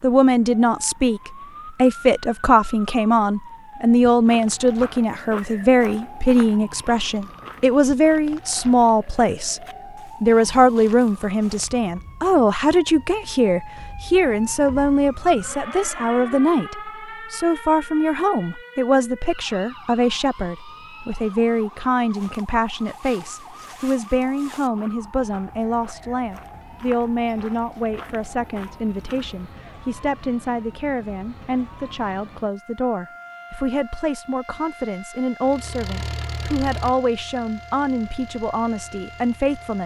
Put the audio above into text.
The woman did not speak. A fit of coughing came on, and the old man stood looking at her with a very pitying expression. It was a very small place. There was hardly room for him to stand. "Oh, how did you get here? Here in so lonely a place at this hour of the night? So far from your home?" It was the picture of a shepherd, with a very kind and compassionate face, who was bearing home in his bosom a lost lamb. The old man did not wait for a second invitation. He stepped inside the caravan, and the child closed the door. If we had placed more confidence in an old servant who had always shown unimpeachable honesty and faithfulness,